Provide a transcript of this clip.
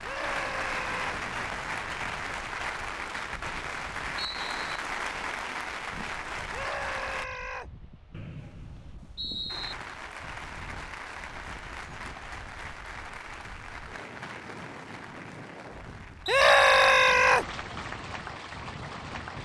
(no speech)